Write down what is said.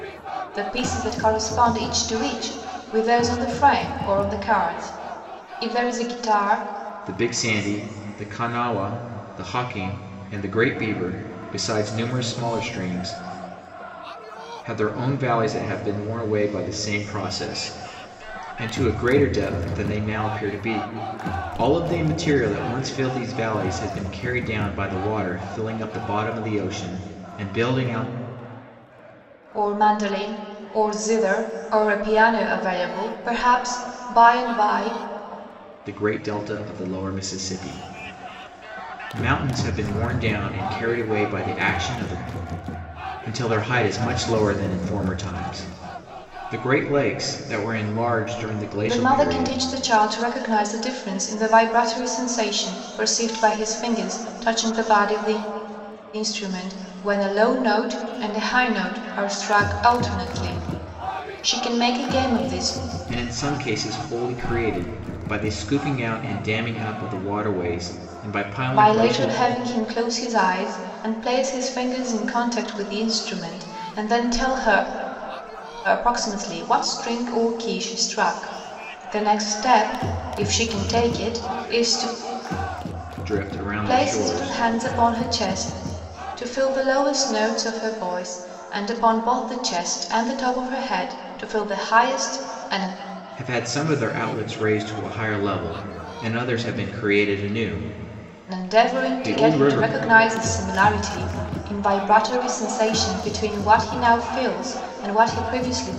The pieces that correspond each to each with those on the frame or on the cards. If there is a guitar, the Big Sandy, the Kanawha, the Hocking, and the Great Beaver, besides numerous smaller streams, have their own valleys that have been worn away by the same process, and to a greater depth than they now appear to be. All of the material that once filled these valleys has been carried down by the water, filling up the bottom of the ocean, and building up or mandolin, or zither, or a piano available, perhaps, by and by, the great delta of the lower Mississippi. Mountains have been worn down and carried away by the action of them, until their height is much lower than in former times. The Great Lakes that were enlarged during the glacial period. The mother can teach the child to recognize the difference in the vibratory sensation perceived by his fingers touching the body of the instrument when a low note and a high note are struck alternately. She can make a game of this, and in some cases wholly created, by the scooping out and damming up of the waterways, and by piling by later having him close his eyes and place his fingers in contact with the instrument, and then tell her approximately what string or key she struck. The next step, if she can take it, is to drift around place his little hands upon her chest, to feel the lowest notes of her voice, and upon both the chest and the top of her head to feel the highest, and have had some of their outlets raised to a higher level, and others have been created anew. Endeavoring to get him to recognize the similarity in vibratory sensation between what he now feels and what he previously